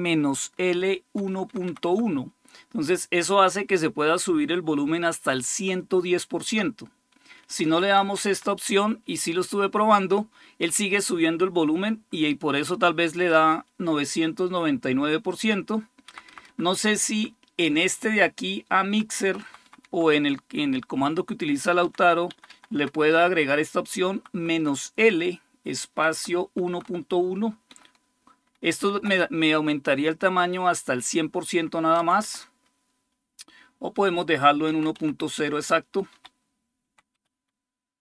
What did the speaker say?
menos L1.1. Entonces eso hace que se pueda subir el volumen hasta el 110%. Si no le damos esta opción, y si lo estuve probando, él sigue subiendo el volumen y por eso tal vez le da 999%. No sé si en este de aquí a Mixer o en el comando que utiliza Lautaro le pueda agregar esta opción menos L espacio 1.1. Esto me aumentaría el tamaño hasta el 100% nada más. O podemos dejarlo en 1.0 exacto.